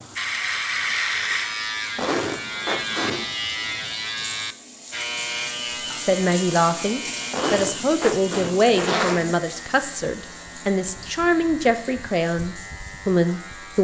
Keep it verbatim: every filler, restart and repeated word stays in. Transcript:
said Maggie, laughing. Let us hope it will give way before my mother's custard and this charming Geoffrey Crayon woman